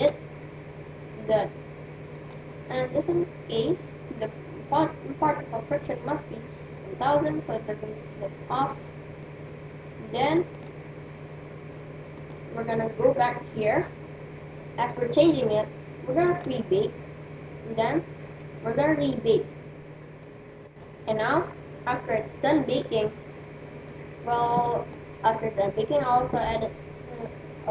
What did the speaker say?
that. And this in case the particle friction must be 1000 so it doesn't slip off. Then we're gonna go back here. As we're changing it, we're gonna pre-bake, and then we're gonna rebake. And now after it's done baking, I'll also add